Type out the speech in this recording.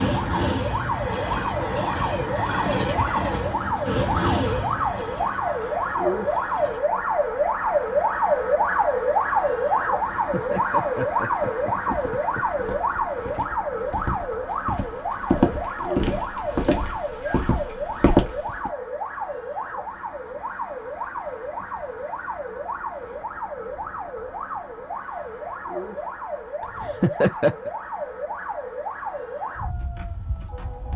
Ha ha ha.